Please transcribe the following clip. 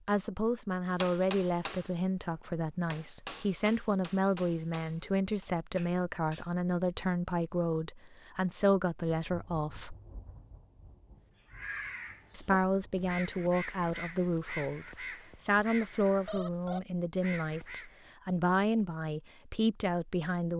As the postman had already left Little Hintock for that night, he sent one of Melbury's men to intercept a mail cart on another turnpike road, and so got the letter off. Sparrows began to walk out of the roof holes, sat on the floor of her room in the dim light, and by peeped out behind the